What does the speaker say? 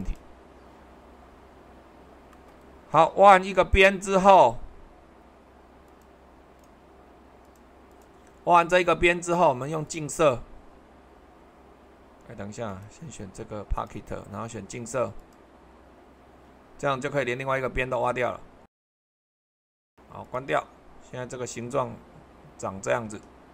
好，挖完一个边之后，挖完这一个边之后，我们用近色。哎，等一下，先选这个 Pocket， 然后选近色，这样就可以连另外一个边都挖掉了。好，关掉。现在这个形状长这样子。